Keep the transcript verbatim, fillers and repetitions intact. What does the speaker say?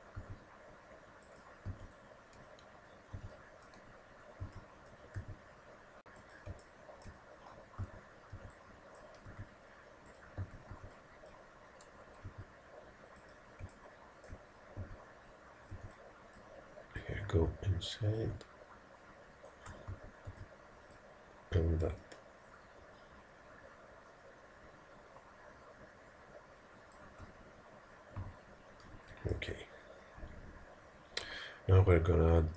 Go inside and that. Okay, now we're gonna add